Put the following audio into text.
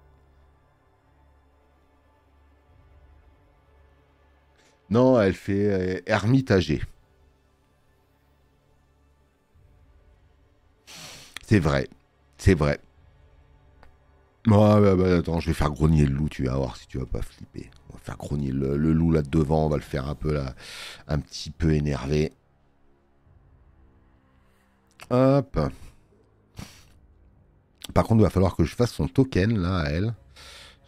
Non, elle fait ermite âgée. C'est vrai. C'est vrai. Ouais, bah, attends, je vais faire grogner le loup, tu vas voir si tu vas pas flipper. On va faire grogner le loup là devant, on va le faire un peu là, un petit peu énervé. Hop. Par contre, il va falloir que je fasse son token là à elle.